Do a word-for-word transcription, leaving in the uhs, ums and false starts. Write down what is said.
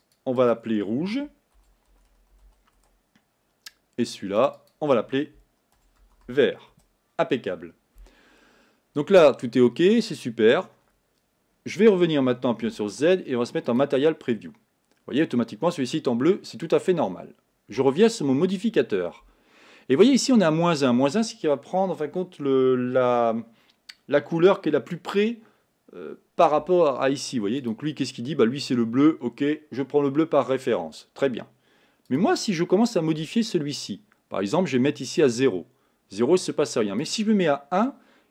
on va l'appeler rouge. Et celui-là, on va l'appeler vert. Impeccable. Donc là, tout est OK, c'est super. Je vais revenir maintenant en appuyant sur Z et on va se mettre en Material Preview. Vous voyez, automatiquement, celui-ci est en bleu, c'est tout à fait normal. Je reviens sur mon modificateur. Et vous voyez, ici, on est à moins un. Moins un, c'est qu'il va prendre, en fin de compte, le, la, la couleur qui est la plus près euh, par rapport à ici. Vous voyez, donc lui, qu'est-ce qu'il dit? Bah, lui, c'est le bleu. OK, je prends le bleu par référence. Très bien. Mais moi, si je commence à modifier celui-ci, par exemple, je vais mettre ici à zéro. zéro, il ne se passe rien. Mais si je me mets à un,